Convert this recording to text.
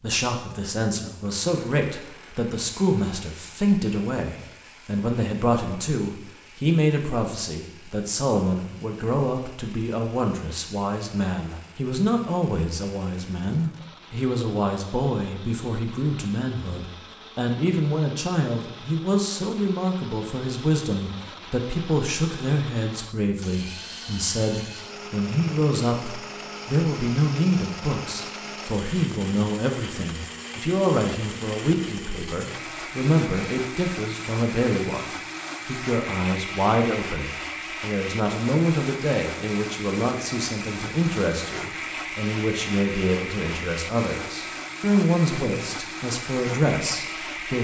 The shock of this answer was so great that the schoolmaster fainted away, and when they had brought him to, he made a prophecy that Solomon would grow up to be a wondrous wise man. He was not always a wise man. He was a wise boy before he grew to manhood, and even when a child he was so remarkable for his wisdom that people shook their heads gravely, and said, "When he grows up there will be no need of books, for he will know everything." If you are writing for a weekly paper, remember it differs from a daily one. Keep your eyes wide open, and there is not a moment of the day in which you will not see something to interest you, and in which you may be able to interest others. Carrying one's waist as for a dress will